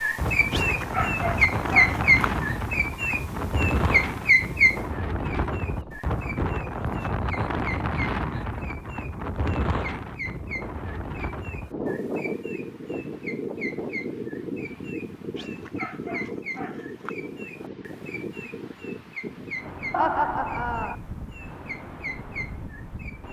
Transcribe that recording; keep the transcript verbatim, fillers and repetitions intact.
Ha ha ha ha!